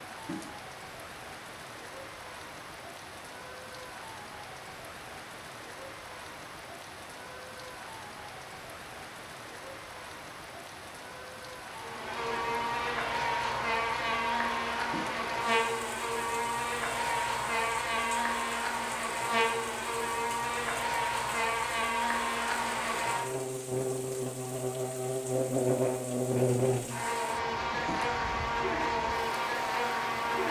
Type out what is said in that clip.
(no speech)